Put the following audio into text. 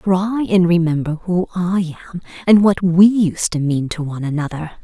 Try and remember who I am and what we used to mean to one another.